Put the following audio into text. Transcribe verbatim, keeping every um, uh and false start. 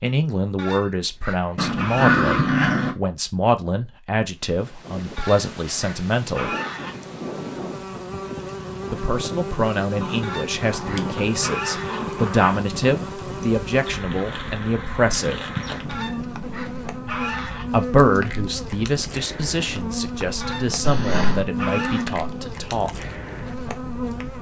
In England, the word is pronounced maudlin, whence maudlin, adjective, unpleasantly sentimental. The personal pronoun in English has three cases: the dominative, the objectionable, and the oppressive. A bird whose thievish disposition suggested to someone that it might be taught to talk.